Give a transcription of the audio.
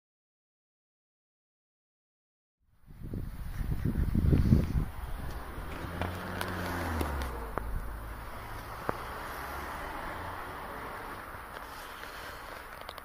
(no speech)